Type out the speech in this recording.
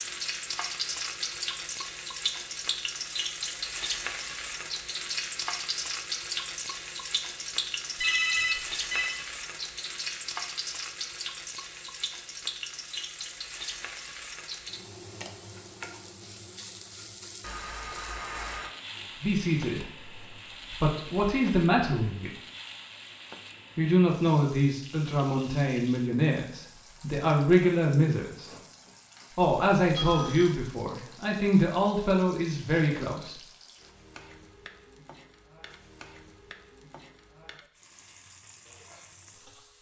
Be seated. But what is the matter with you? You do not know these ultramontane millionaires. They are regular misers. Oh, as I told you before, I think the old fellow is very close.